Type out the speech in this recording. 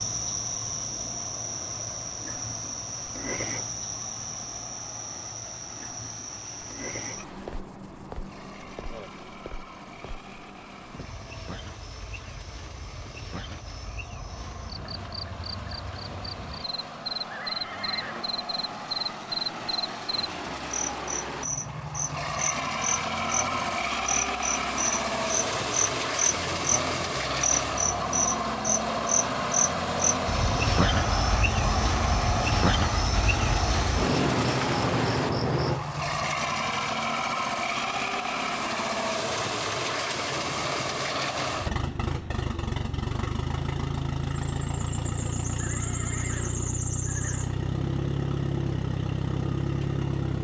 (no speech)